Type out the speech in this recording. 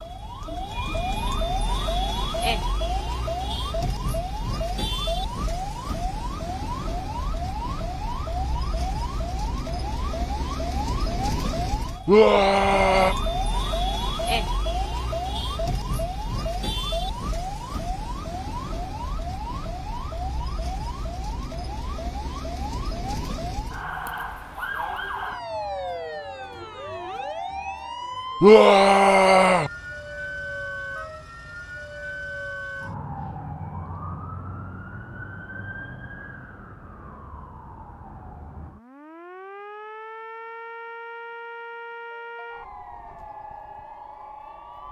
(no speech)